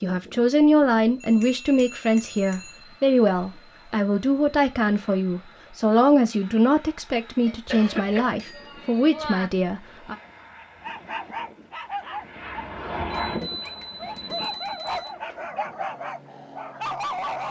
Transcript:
You have chosen your line and wish to make friends here. Very well. I will do what I can for you, so long as you do not expect me to change my life, for which, my dear,